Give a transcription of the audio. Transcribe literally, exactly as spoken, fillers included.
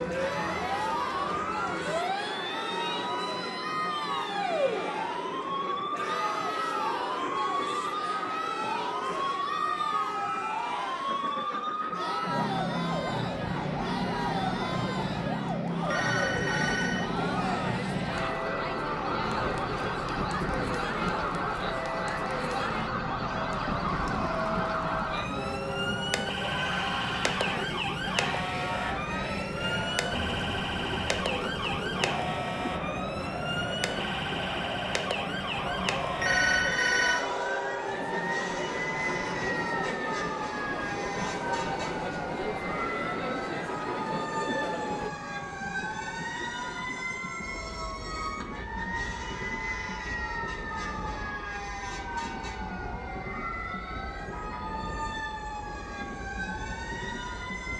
(no speech)